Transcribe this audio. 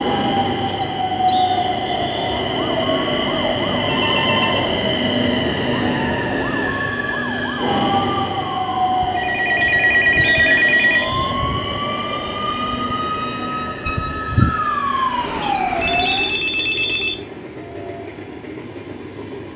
(no speech)